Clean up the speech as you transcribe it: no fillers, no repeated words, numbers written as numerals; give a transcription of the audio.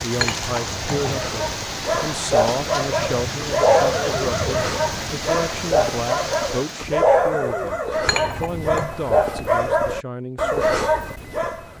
The young pike peered upward, and saw, in the shelter of a tuft of rushes, a collection of black, boat-shaped flares, throwing red dots against the shining surface.